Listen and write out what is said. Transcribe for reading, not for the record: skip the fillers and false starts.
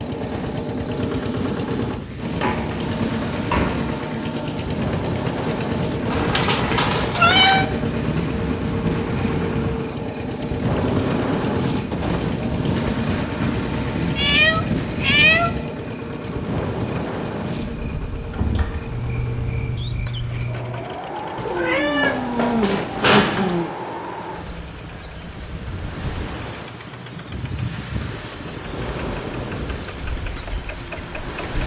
(no speech)